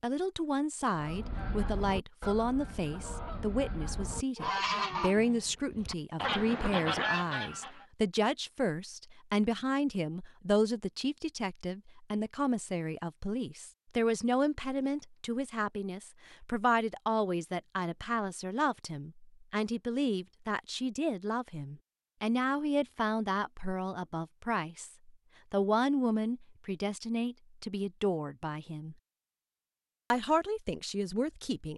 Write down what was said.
A little to one side, with the light full on the face, the witness was seated, bearing the scrutiny of 3 pairs of eyes, the judge first, and behind him those of the chief detective and the commissary of police. There was no impediment to his happiness, provided always that Ida Palliser loved him, and he believed that she did love him. And now he had found that pearl above price, the one woman predestinate to be adored by him. "I hardly think she is worth keeping